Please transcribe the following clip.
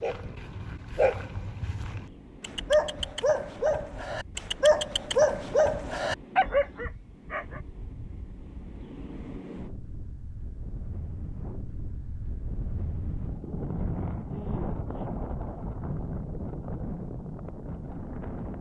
(no speech)